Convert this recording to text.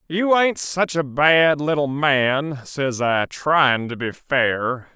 "You ain't such a bad little man," says I, trying to be fair.